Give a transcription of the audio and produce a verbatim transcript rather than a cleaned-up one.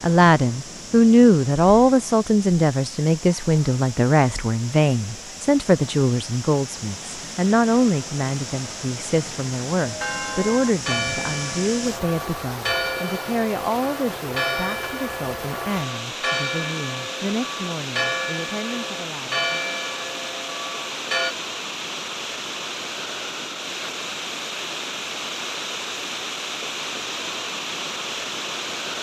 Aladdin, who knew that all the Sultan's endeavors to make this window like the rest were in vain, sent for the jewelers and goldsmiths, and not only commanded them to desist from their work, but ordered them to undo what they had begun, and to carry all the jewels back to the Sultan and to the vizier. The next morning, the attendants of Aladdin